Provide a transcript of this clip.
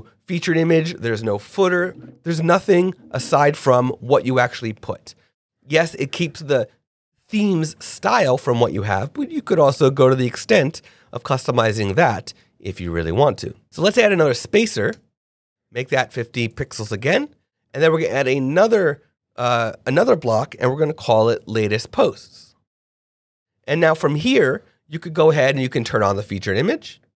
featured image, there's no footer, there's nothing aside from what you actually put. Yes, it keeps the theme's style from what you have, but you could also go to the extent of customizing that if you really want to. So let's add another spacer, make that 50 pixels again, and then we're gonna add another block, and we're gonna call it latest posts. And now from here, you could go ahead and you can turn on the featured image.